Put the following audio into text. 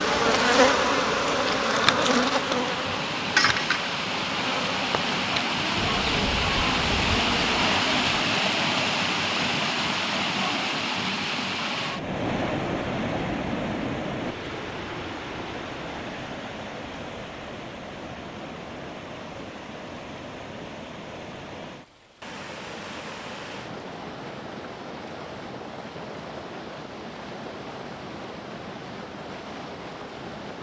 (no speech)